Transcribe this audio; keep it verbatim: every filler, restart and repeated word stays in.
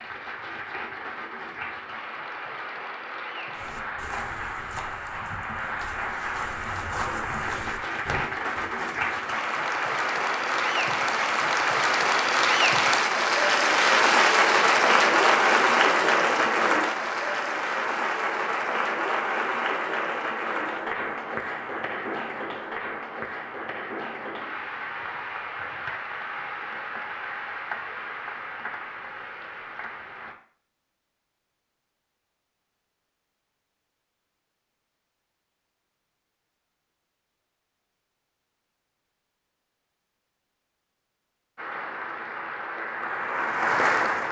(no speech)